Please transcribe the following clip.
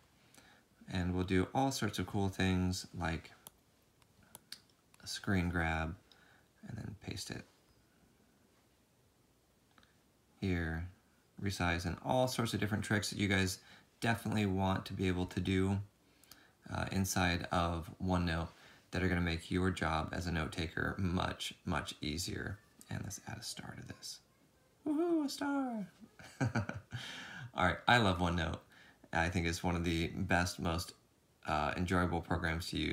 And we'll do all sorts of cool things like a screen grab and then paste it here, resize, and all sorts of different tricks that you guys definitely want to be able to do inside of OneNote that are going to make your job as a note taker much, much easier. And let's add a star to this. Woohoo, a star! All right, I love OneNote. I think it's one of the best, most enjoyable programs to use.